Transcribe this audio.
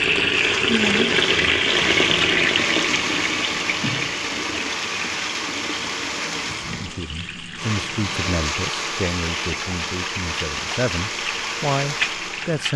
In the streets of Memphis, January 15, 1877. Why, that's